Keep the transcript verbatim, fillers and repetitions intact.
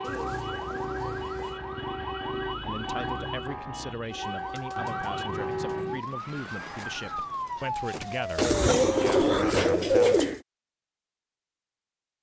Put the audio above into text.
and entitled to every consideration of any other passenger except freedom of movement through the ship. Went through it together.